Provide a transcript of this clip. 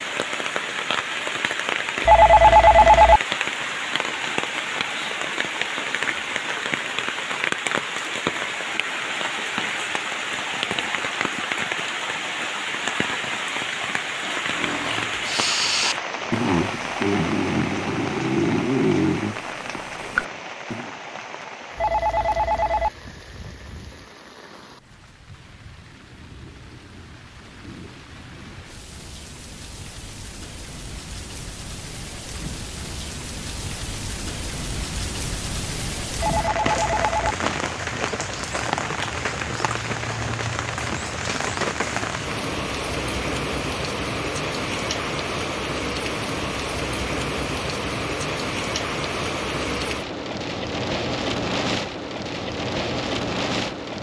(no speech)